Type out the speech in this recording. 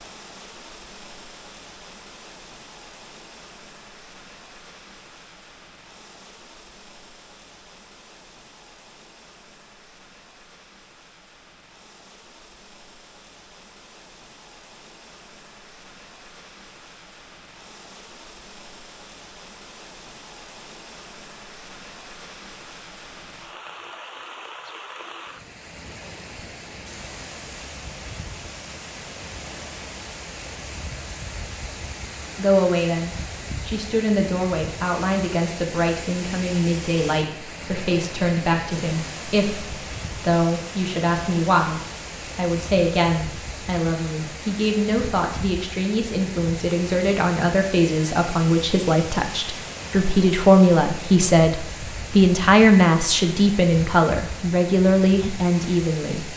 Go away then. She stood in the doorway, outlined against the bright incoming midday light, her face turned back to him. If, though, you should ask me why, I would say again, I love you. He gave no thought to the extraneous influence it exerted on other phases upon which his life touched. Repeated formula, he said. The entire mass should deepen in color, regularly and evenly.